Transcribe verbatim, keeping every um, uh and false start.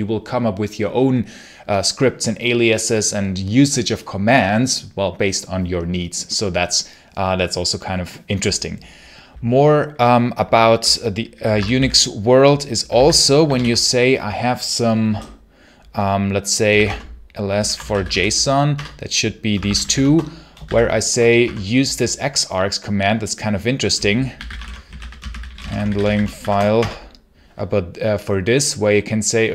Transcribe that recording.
You will come up with your own uh, scripts and aliases and usage of commands, well, based on your needs. So that's uh, that's also kind of interesting. More um, about the uh, Unix world is also when you say I have some, um, let's say ls for JSON, that should be these two, where I say use this xargs command. That's kind of interesting. Handling file about uh, for this, where you can say,